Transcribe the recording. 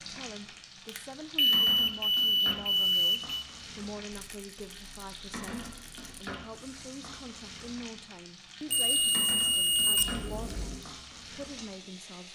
Helen, the 700 will come marking in Marlborough Mills for more than that will you give for 5%, and will help him through his contract in no time. Use Ray for assistance as the war ends. Could have made themselves